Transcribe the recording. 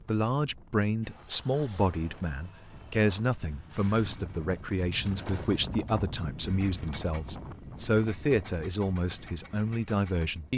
The large-brained, small-bodied man cares nothing for most of the recreations with which the other types amuse themselves, so the theatre is almost his only diversion.